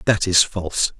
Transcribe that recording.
That is false.